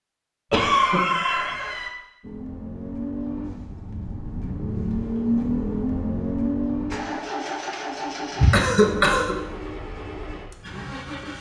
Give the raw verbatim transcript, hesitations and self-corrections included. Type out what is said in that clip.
(no speech)